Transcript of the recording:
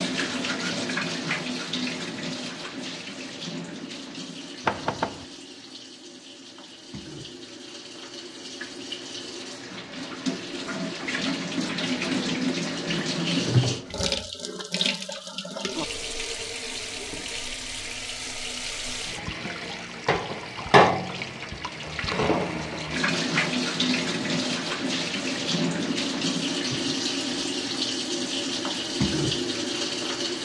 (no speech)